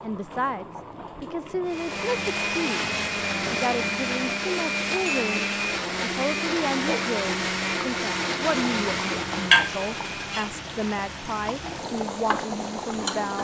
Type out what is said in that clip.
And besides, he considered it less extreme, without exhibiting too much ill will, to hold to the end his word. "What are you looking at, Michael?" asked the magpie, who was watching him from a bough.